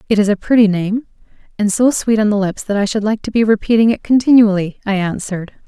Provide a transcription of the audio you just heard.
"It is a pretty name, and so sweet on the lips that I should like to be repeating it continually," I answered.